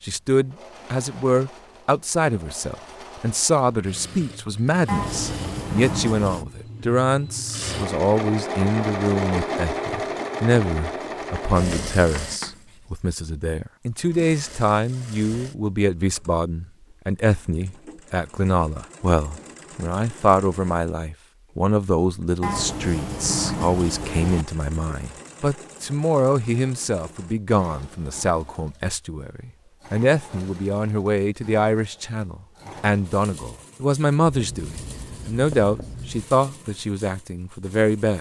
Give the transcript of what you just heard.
She stood, as it were, outside of herself, and saw that her speech was madness, and yet she went on with it. Durrance was always in the room with Ethne, never upon the terrace with Mrs. Adair. In 2 days' time, you will be at Wiesbaden, and Ethne at Glenalla. Well, when I thought over my life, one of those little streets always came into my mind. But tomorrow he himself would be gone from the Salcombe estuary, and Ethne would be on her way to the Irish Channel, and Donegal. It was my mother's doing, and no doubt she thought that she was acting for the very best.